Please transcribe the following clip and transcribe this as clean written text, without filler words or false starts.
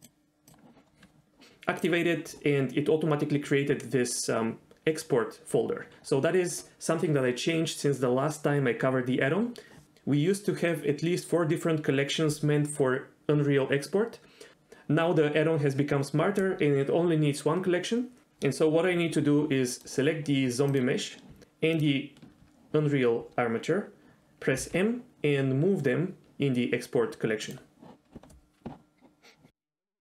activated, and it automatically created this export folder. So that is something that I changed since the last time I covered the add-on. We used to have at least 4 different collections meant for Unreal export. Now the add-on has become smarter and it only needs 1 collection. And so what I need to do is select the zombie mesh and the Unreal armature, press M and move them in the export collection.